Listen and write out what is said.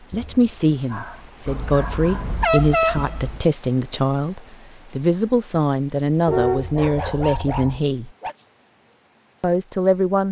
"Let me see him," said Godfrey, in his heart detesting the child, the visible sign that another was nearer to Letty than he. "Closed till everyone